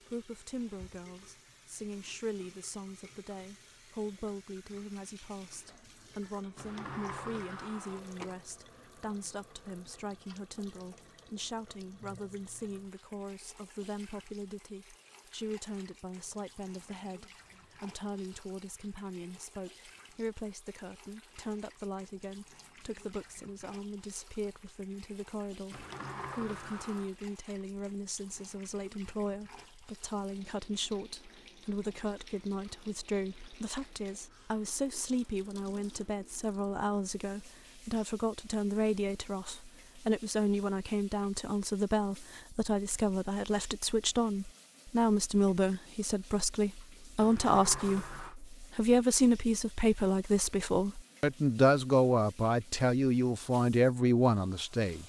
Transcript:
group of timber girls, singing shrilly the songs of the day, called boldly to him as he passed, and one of them, more free and easy than the rest, danced up to him, striking her timbrel, and shouting rather than singing the chorus of the then popular ditty. She returned it by a slight bend of the head, and turning toward his companion, spoke. He replaced the curtain, turned up the light again, took the books in his arm and disappeared with them into the corridor. He would have continued retailing reminiscences of his late employer, but Tarling cut him short, and with a curt good night withdrew. The fact is, I was so sleepy when I went to bed several hours ago that I forgot to turn the radiator off, and it was only when I came down to answer the bell that I discovered I had left it switched on. Now, Mr. Milburn, he said brusquely, I want to ask you, have you ever seen a piece of paper like this before? Curtain does go up. I tell you, you'll find every one on the stage.